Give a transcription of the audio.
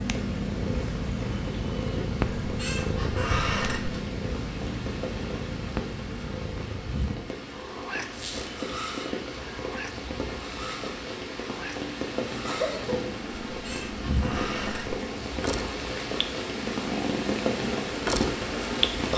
(no speech)